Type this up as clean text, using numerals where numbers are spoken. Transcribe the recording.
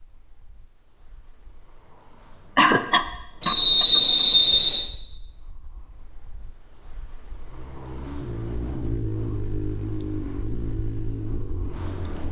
(no speech)